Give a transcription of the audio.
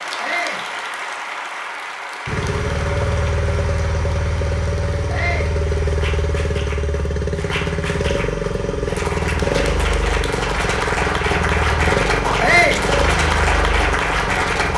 (no speech)